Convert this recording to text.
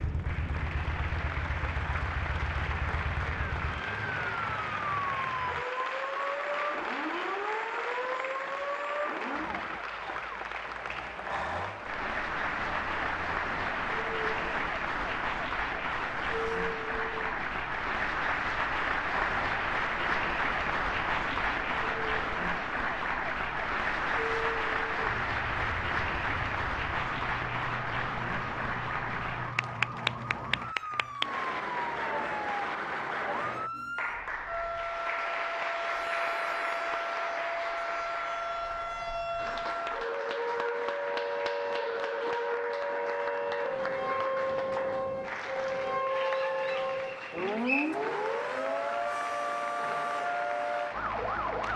(no speech)